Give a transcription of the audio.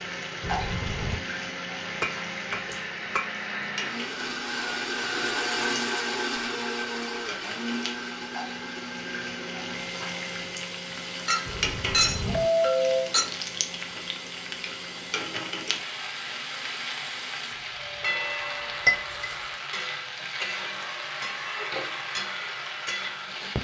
(no speech)